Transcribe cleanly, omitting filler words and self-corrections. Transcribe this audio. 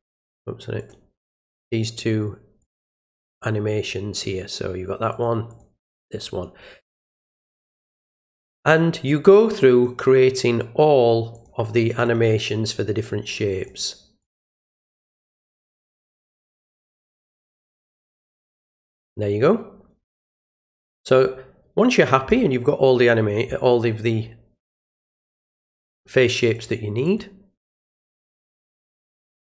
oops, sorry, these two animations here. So you've got that one, this one. And you go through creating all of the animations for the different shapes. There you go. So once you're happy and you've got all of the face shapes that you need,